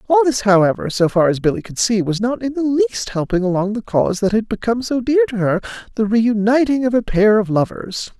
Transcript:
All this, however, so far as Billy could see, was not in the least helping along the cause that had become so dear to her, the reuniting of a pair of lovers.